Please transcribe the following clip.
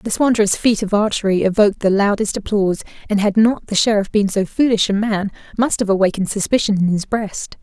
The Swanderer's feat of archery evoked the loudest applause, and had not the sheriff been so foolish a man, must have awakened suspicion in his breast.